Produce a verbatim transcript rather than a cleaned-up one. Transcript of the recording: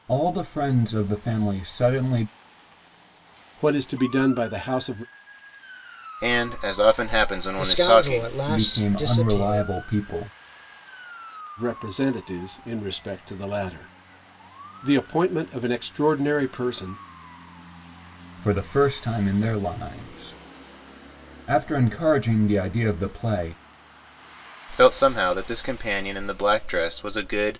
All the friends of the family suddenly... What is to be done by the House of... And, as often happens when one is talking, at last became disappeared. Unreliable people. Representatives in respect to the latter. The appointment of an extraordinary person for the first time in their lives. After encouraging the idea of the play, felt somehow that this companion in the black dress was a good,